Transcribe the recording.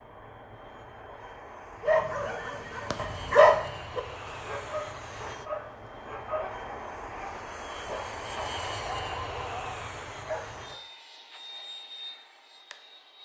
(no speech)